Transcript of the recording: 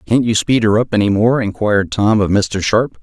"Can't you speed her up any more?" inquired Tom of Mr. Sharp.